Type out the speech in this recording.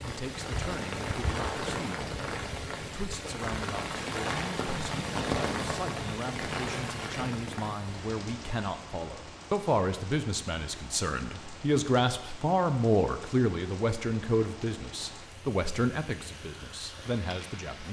He takes the turning he could not achieve, twists around the sight in the ramifications of the Chinese mind where we cannot follow. So far as the businessman is concerned, he has grasped far more clearly the Western code of business, the Western ethics of business, than has the Japanese.